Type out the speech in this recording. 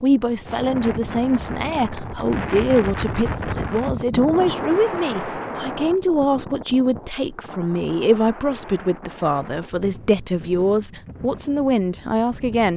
We both fell into the same snare. Oh dear, what a pity it was! It almost ruined me. I came to ask what you would take from me if I prospered with the Father for this debt of yours." "What's in the wind? I ask again."